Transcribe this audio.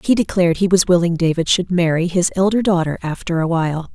He declared he was willing David should marry his elder daughter after a while.